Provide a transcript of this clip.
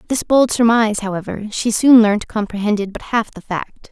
This bold surmise, however, she soon learned comprehended but half the fact.